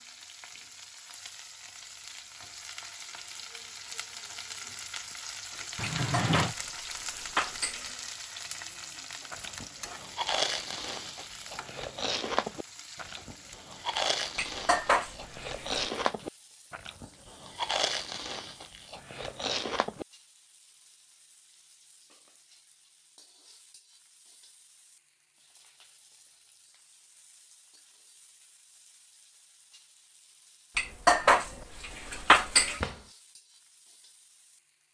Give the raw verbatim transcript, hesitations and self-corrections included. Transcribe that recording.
(no speech)